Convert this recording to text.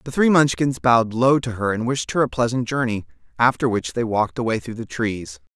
The three munchkins bowed low to her and wished her a pleasant journey, after which they walked away through the trees.